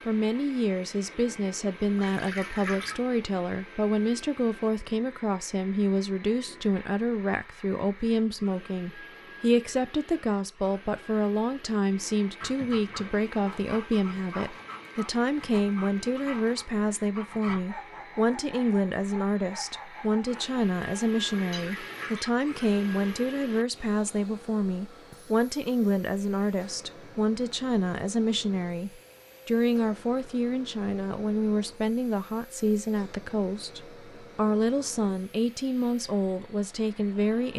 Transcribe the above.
For many years his business had been that of a public storyteller, but when Mr. Goforth came across him, he was reduced to an utter wreck through opium smoking. He accepted the gospel, but for a long time seemed too weak to break off the opium habit. The time came when two diverse paths lay before me, one to England as an artist, one to China as a missionary. The time came when two diverse paths lay before me, one to England as an artist, one to China as a missionary. During our 4th year in China, when we were spending the hot season at the coast, our little son, 18 months old, was taken very